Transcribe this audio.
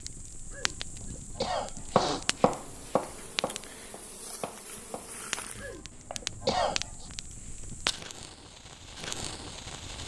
(no speech)